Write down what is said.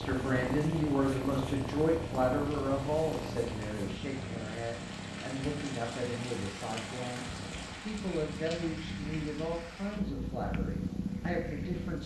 Sir Brandon, you were the most adroit flatterer of all, said Mary, shaking her head and looking up at him with a side glance. People have deluged me with all kinds of flattery. I have the different